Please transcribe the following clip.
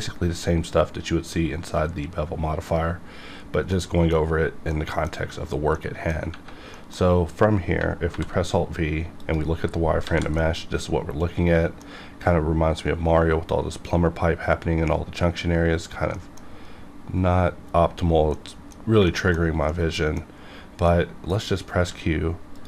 basically the same stuff that you would see inside the bevel modifier, but just going over it in the context of the work at hand. So from here, if we press Alt V and we look at the wireframe to mesh, this is what we're looking at. Kind of reminds me of Mario with all this plumber pipe happening in all the junction areas. Kind of not optimal. It's really triggering my vision. But let's just press Q